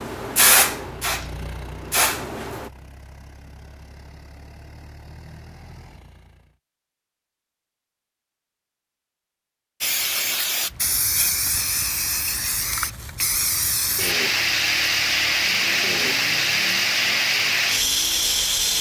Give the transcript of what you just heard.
(no speech)